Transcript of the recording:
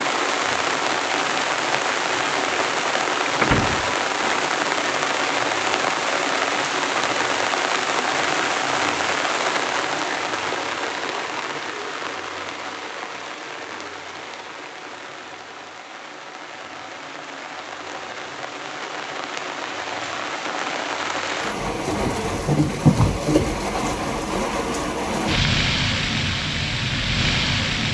(no speech)